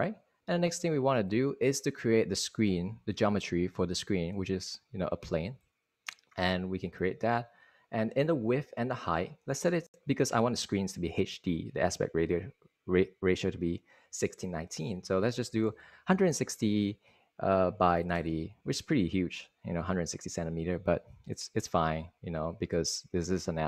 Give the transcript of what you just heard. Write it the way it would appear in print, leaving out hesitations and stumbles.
right? And the next thing we want to do is to create the screen, the geometry for the screen, which is, a plane. And we can create that. And in the width and the height, let's set it, because I want the screens to be HD, the aspect ratio to be 16:19. So let's just do 160 by 90, which is pretty huge, 160 centimeter, but it's fine, because this is an